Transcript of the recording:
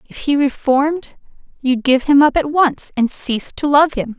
If he reformed, you'd give him up at once and cease to love him.